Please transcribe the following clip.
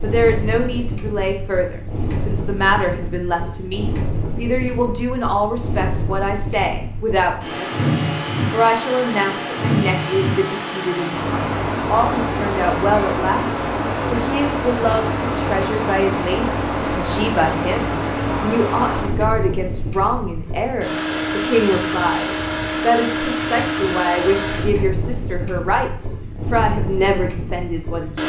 But there is no need to delay further, since the matter has been left to me. Either you will do in all respects what I say, without resistance, or I shall announce that my nephew has been defeated in war. All has turned out well at last, for he is beloved and treasured by his lady, and she by him, and you ought to guard against wrong and error." The king replied, "That is precisely why I wish to give your sister her rights, for I have never defended what is